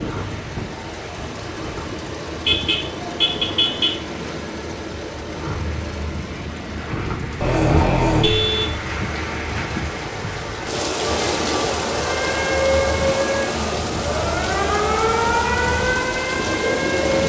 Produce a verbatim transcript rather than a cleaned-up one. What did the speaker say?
(no speech)